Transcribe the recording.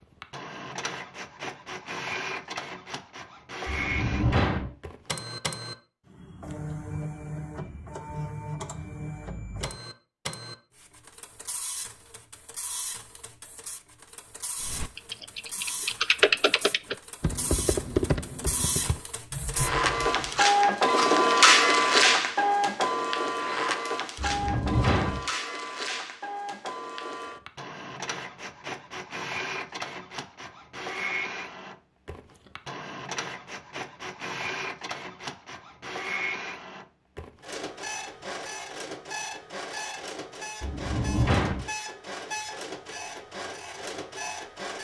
(no speech)